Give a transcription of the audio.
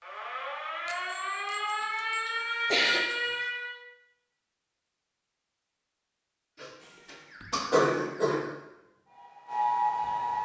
(no speech)